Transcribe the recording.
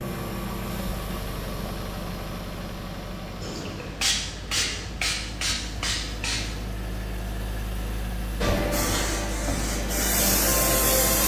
(no speech)